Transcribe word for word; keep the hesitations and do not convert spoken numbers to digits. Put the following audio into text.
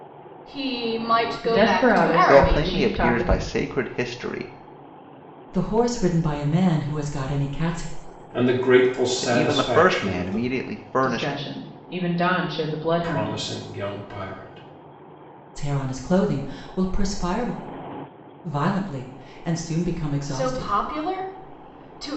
He might go Desperado. back to Araby. Girl plainly appears by sacred history. The horse ridden by a man who has got any cats. And the grateful satisfaction. Even the first man immediately furnished. Discussion. Even Don showed the blood. Promising young pirate. Hair on his clothing will perspire violently and soon become exhausted. So popular?